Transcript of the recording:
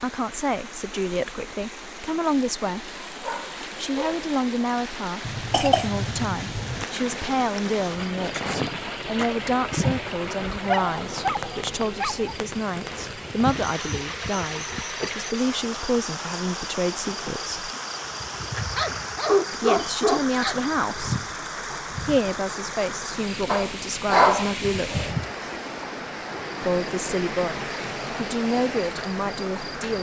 "I can't say," said Juliet quickly. "Come along this way." She hurried along the narrow path, talking all the time. She was pale and ill in looks, and there were dark circles under her eyes, which told of sleepless nights. The mother, I believe, died. It was believed she was poisoned for having betrayed secrets. "Yes, she turned me out of the house." Here Basil's face assumed what may be described as an ugly look. "Poor little silly boy. He'd do no good and might do a deal